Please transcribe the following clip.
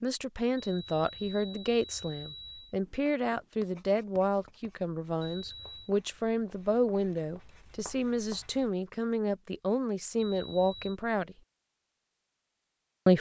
Mr. Pantin thought he heard the gate slam, and peered out through the dead wild cucumber vines which framed the bow window to see Mrs. Toomey coming up the only cement walk in Prouty.